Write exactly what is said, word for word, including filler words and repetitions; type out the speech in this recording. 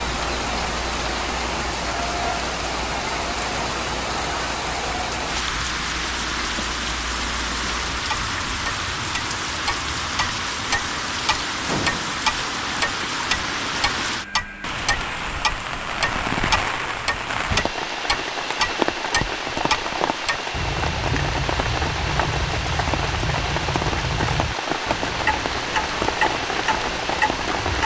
(no speech)